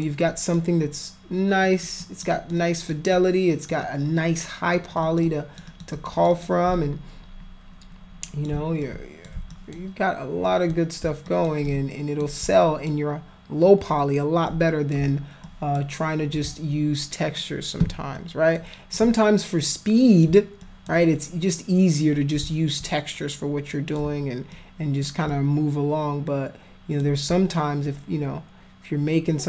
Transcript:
You've got something that's nice. It's got nice fidelity. It's got a nice high poly to call from, and you know, you've got a lot of good stuff going, and it'll sell in your low poly a lot better than trying to just use textures sometimes, right? Sometimes for speed, right, it's just easier to just use textures for what you're doing and just kind of move along. But you know, there's sometimes if you're making